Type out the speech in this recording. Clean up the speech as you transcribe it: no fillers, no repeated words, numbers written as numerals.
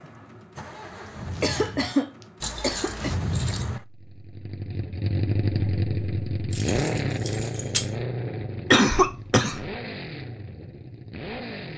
(no speech)